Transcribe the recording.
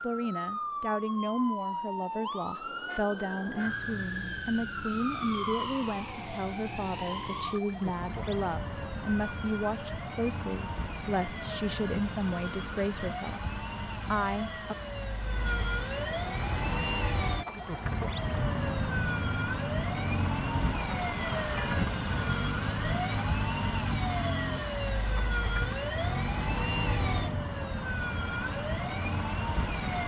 Florina, doubting no more her lover's loss, fell down in a swoon, and the queen immediately went to tell her father that she was mad for love, and must be watched closely lest she should in some way disgrace herself.